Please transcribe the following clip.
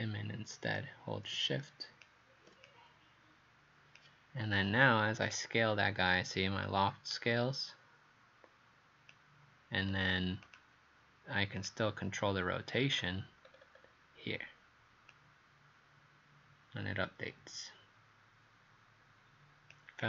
and instead hold shift. And then now as I scale that guy, see my loft scales, and then I can still control the rotation here, and it updates.